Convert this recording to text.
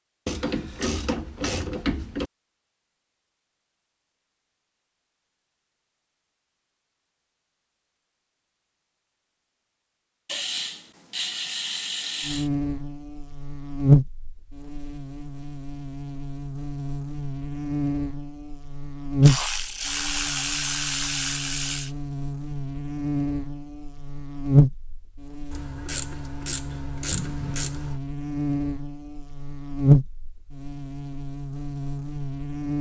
(no speech)